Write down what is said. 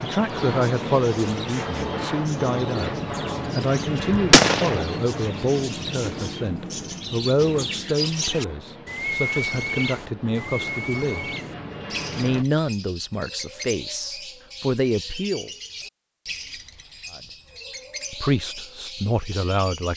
The track that I had followed in the evening soon died out, and I continued to follow over a bald turf ascent a row of stone pillars, such as had conducted me across the Goulet. Name none those marks of face, for they appeal. The priest snorted aloud like